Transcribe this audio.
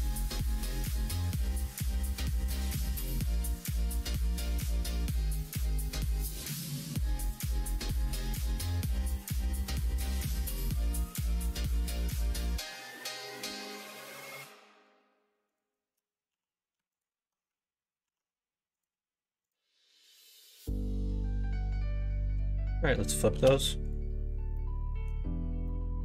All right, let's flip those.